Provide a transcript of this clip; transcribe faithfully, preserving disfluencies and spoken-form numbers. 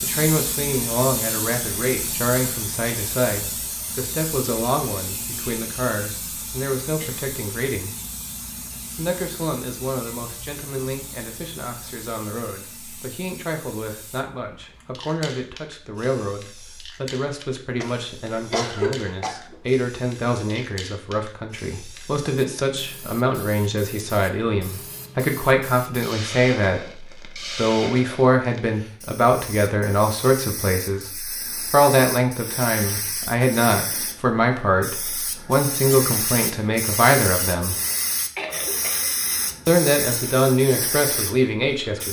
The train was swinging along at a rapid rate, jarring from side to side. The step was a long one between the cars, and there was no protecting grating. Neckarsulm is one of the most gentlemanly and efficient officers on the road, but he ain't trifled with, not much. A corner of it touched the railroad, but the rest was pretty much an unbroken wilderness, eight or ten thousand acres of rough country, most of it such a mountain range as he saw at Ilium. I could quite confidently say that, though we four had been about together in all sorts of places, for all that length of time, I had not, for my part, one single complaint to make of either of them. I learned that as the Dawn Noon Express was leaving H yesterday,